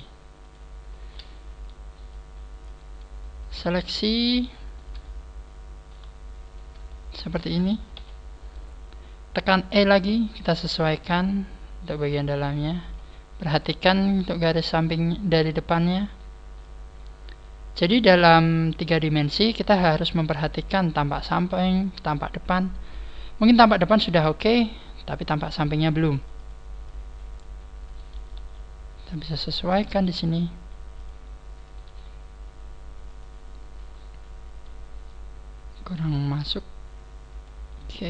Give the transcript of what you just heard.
Seleksi seperti ini, tekan E lagi, kita sesuaikan untuk bagian dalamnya. Perhatikan untuk garis samping dari depannya. Jadi dalam 3 dimensi kita harus memperhatikan tampak samping, tampak depan. Mungkin tampak depan sudah oke, tapi tampak sampingnya belum. Kita bisa sesuaikan di sini. Kurang masuk. Oke.